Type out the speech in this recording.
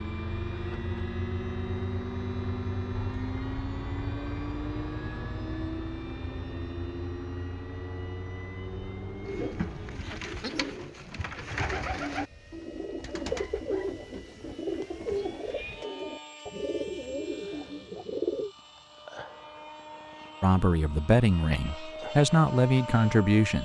Robbery of the betting ring has not levied contributions.